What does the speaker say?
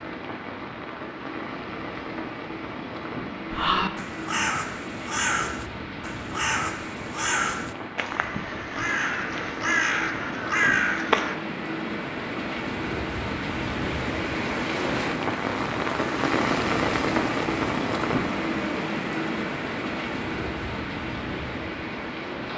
(no speech)